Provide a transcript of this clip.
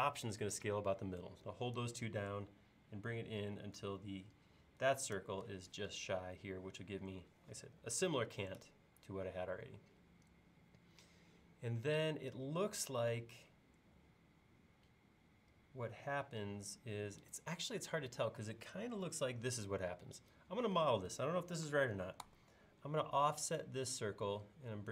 option is going to scale about the middle. So I'll hold those two down and bring it in until that circle is just shy here, which will give me, like I said, a similar cant to what I had already. And then it looks like what happens is, it's hard to tell because it kind of looks like this is what happens. I'm going to model this. I don't know if this is right or not. I'm going to offset this circle and I'm